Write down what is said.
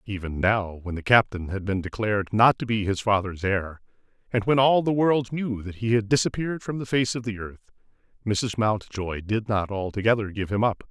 Even now, when the captain had been declared not to be his father's heir, and when all the world knew that he had disappeared from the face of the earth, Mrs. Mountjoy did not altogether give him up.